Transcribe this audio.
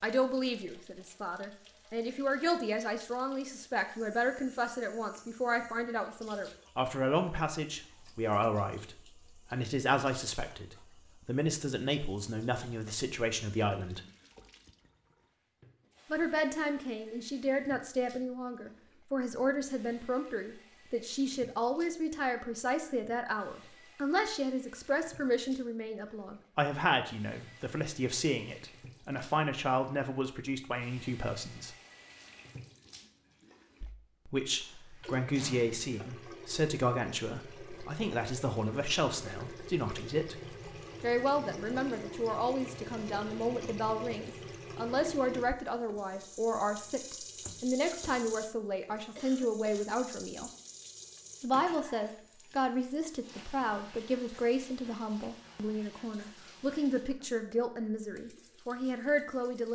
"I don't believe you," said his father, "and if you are guilty, as I strongly suspect, you had better confess it at once, before I find it out some other." After a long passage, we are arrived, and it is as I suspected. The ministers at Naples know nothing of the situation of the island. But her bedtime came, and she dared not stay up any longer, for his orders had been peremptory, that she should always retire precisely at that hour, unless she had his express permission to remain up long. I have had, you know, the felicity of seeing it, and a finer child never was produced by any two persons. Which Grangousier seeing, said to Gargantua, "I think that is the horn of a shell snail. Do not eat it." "Very well then, remember that you are always to come down the moment the bell rings, unless you are directed otherwise, or are sick. And the next time you are so late, I shall send you away without your meal." The Bible says, "God resisteth the proud, but giveth grace unto the humble," in a corner, looking the picture of guilt and misery, for he had heard Chloe deliver